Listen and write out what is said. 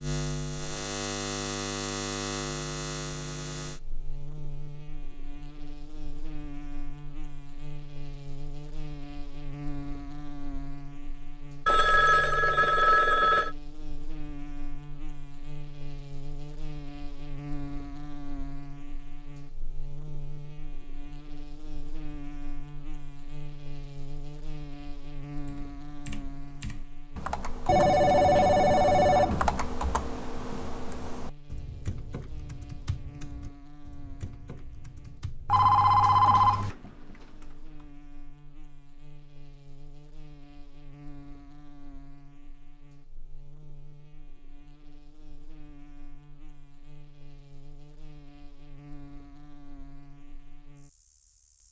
(no speech)